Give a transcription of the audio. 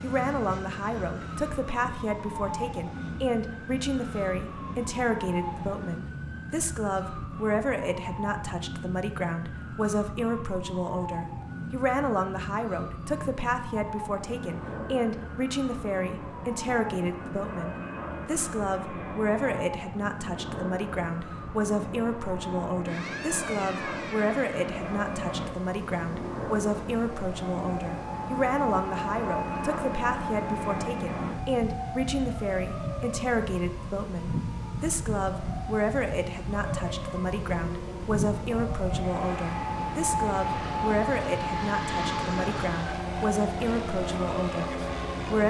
He ran along the high road, took the path he had before taken, and, reaching the ferry, interrogated the boatman. This glove, wherever it had not touched the muddy ground, was of irreproachable odor. He ran along the high road, took the path he had before taken, and, reaching the ferry, interrogated the boatman. This glove, wherever it had not touched the muddy ground, was of irreproachable odor. This glove, wherever it had not touched the muddy ground, was of irreproachable odor. He ran along the high road, took the path he had before taken, and, reaching the ferry, interrogated the boatman. This glove, wherever it had not touched the muddy ground, was of irreproachable odor. This glove, wherever it had not touched the muddy ground, was of irreproachable odor.